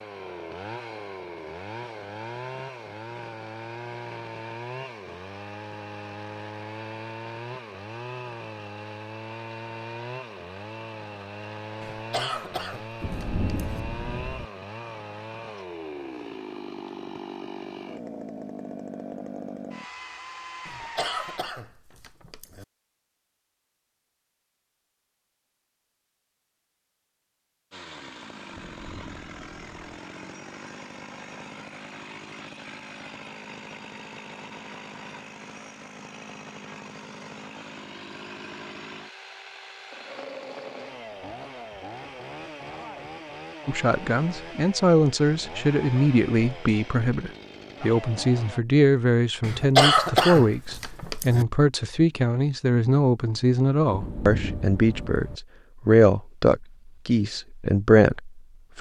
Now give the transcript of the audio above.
Shotguns and silencers should immediately be prohibited. The open season for deer varies from 10 weeks to 4 weeks, and in parts of 3 counties there is no open season at all. Marsh and beach birds, rail, duck, geese, and brant